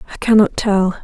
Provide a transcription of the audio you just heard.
I cannot tell.